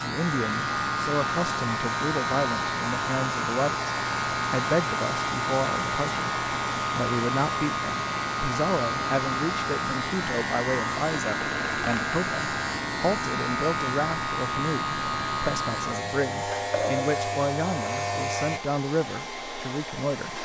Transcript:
The Indian, so accustomed to brutal violence from the hands of the whites, had begged of us before our departure that we would not beat them. Pizarro, having reached it from Quito by way of Baeza and Copa, halted and built a raft or canoe, Prescott says a brig, in which Orellana was sent down the river to reconnoiter.